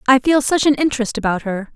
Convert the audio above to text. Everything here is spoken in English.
I feel such an interest about her.